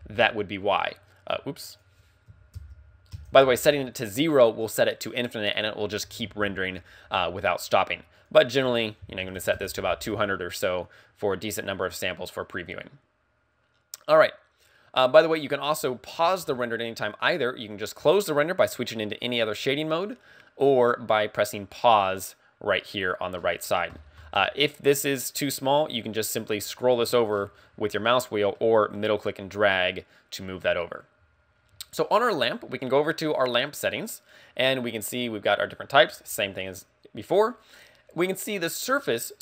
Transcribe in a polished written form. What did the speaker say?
that would be why. Oops. By the way, setting it to 0 will set it to infinite, and it will just keep rendering without stopping. But generally, I'm going to set this to about 200 or so for a decent number of samples for previewing. All right. By the way, you can also pause the render at any time either. You can just close the render by switching into any other shading mode, or by pressing pause right here on the right side. If this is too small, you can just simply scroll this over with your mouse wheel or middle click and drag to move that over. So on our lamp, we can go over to our lamp settings, and we can see we've got our different types, same thing as before. We can see the surface